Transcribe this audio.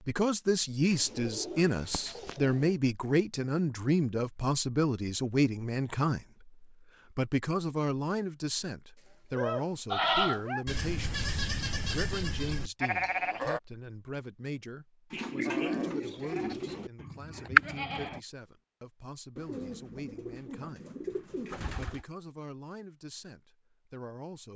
Because this yeast is in us, there may be great and undreamed of possibilities awaiting mankind. But because of our line of descent, there are also clear limitations. Reverend James Dean, Captain and Brevet Major, was a graduate of Williams in the class of 1857 of possibilities awaiting mankind. But because of our line of descent, there are also